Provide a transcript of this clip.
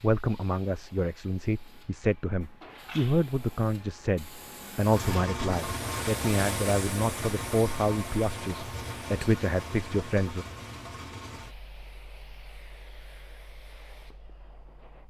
"Welcome among us, Your Excellency," he said to him. "You heard what the Khan just said, and also my reply. Let me add that I would not for the 4,000 piastres at which I had fixed your friends with."